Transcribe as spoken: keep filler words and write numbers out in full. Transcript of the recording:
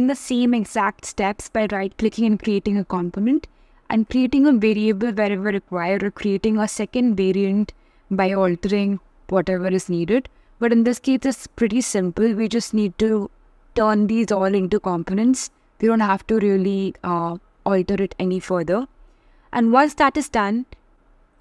the same exact steps by right-clicking and creating a component, and creating a variable wherever required, or creating a second variant by altering whatever is needed. But in this case, it's pretty simple. We just need to turn these all into components. We don't have to really uh, alter it any further. And once that is done,